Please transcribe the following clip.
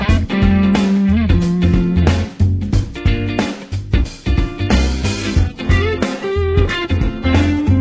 (no speech)